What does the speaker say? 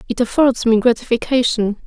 It affords me gratification.